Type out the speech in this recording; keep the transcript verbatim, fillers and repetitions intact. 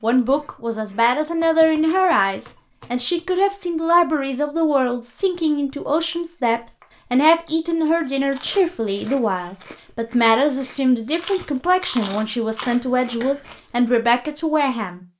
One book was as bad as another in her eyes, and she could have seen the libraries of the world sinking into ocean's depths, and have eaten her dinner cheerfully the while; but matters assumed a different complexion when she was sent to Edgewood and Rebecca to Wareham.